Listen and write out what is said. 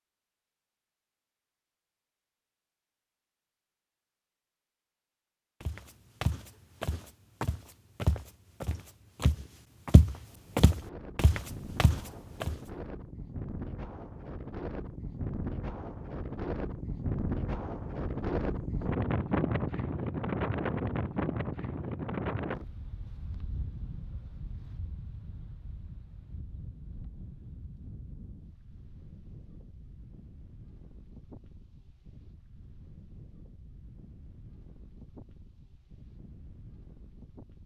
(no speech)